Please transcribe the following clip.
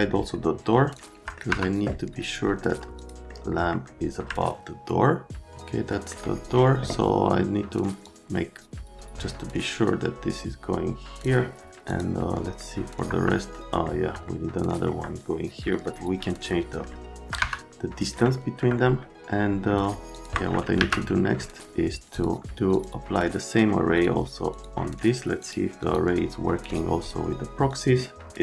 Also the door, because I need to be sure that lamp is above the door. Okay, that's the door, so I need to make, just to be sure that this is going here. And let's see for the rest. Oh yeah, we need another one going here, but we can change the distance between them. And yeah, what I need to do next is to apply the same array also on this. Let's see if the array is working also with the proxies.